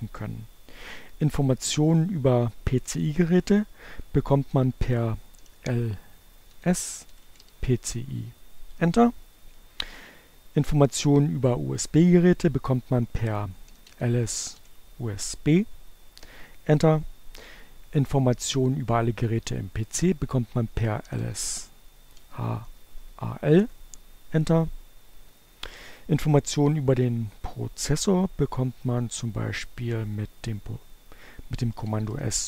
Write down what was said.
können. Informationen über PCI-Geräte bekommt man per ls PCI Enter. Informationen über USB-Geräte bekommt man per ls USB Enter. Informationen über alle Geräte im PC bekommt man per ls HAL Enter. Informationen über den Prozessor bekommt man zum Beispiel mit dem Kommando S